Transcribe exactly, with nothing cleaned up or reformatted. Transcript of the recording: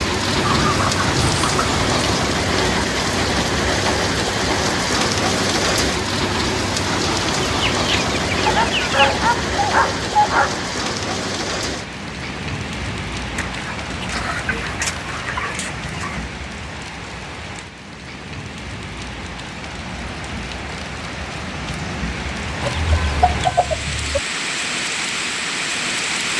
(no speech)